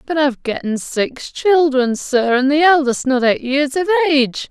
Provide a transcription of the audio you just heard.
"But I've gotten 6 children, sir, and the eldest not 8 years of age."